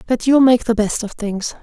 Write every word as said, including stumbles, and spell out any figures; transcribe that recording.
But you'll make the best of things.